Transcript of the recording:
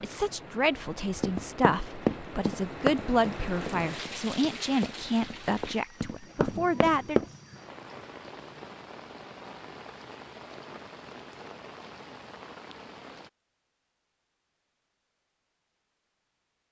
It's such dreadful tasting stuff, but it's a good blood purifier, so Aunt Janet can't object to it. Before that, there's